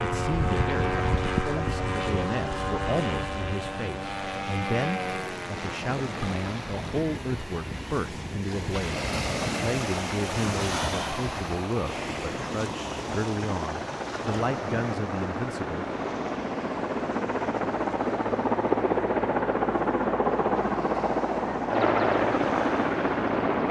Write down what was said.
It seemed to Harry that the pulse of the bayonets were almost in his face, and then, at the shouted command, the whole earthwork burst into a blaze. Langdon gave him a reproachable look, but trudged sturdily on. The light guns of the Invincible